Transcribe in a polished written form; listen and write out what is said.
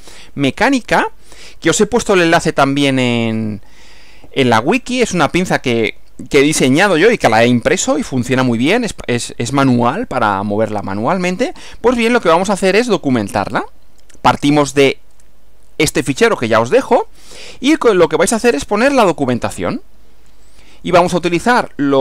mecánica, que os he puesto el enlace también en la wiki. Es una pinza que he diseñado yo y que la he impreso y funciona muy bien, es manual, para moverla manualmente. Pues bien, lo que vamos a hacer es documentarla. Partimos de este fichero que ya os dejo, y lo que vais a hacer es poner la documentación. Y vamos a utilizar